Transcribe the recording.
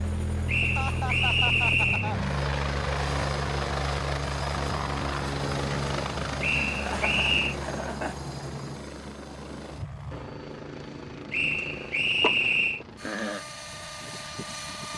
(no speech)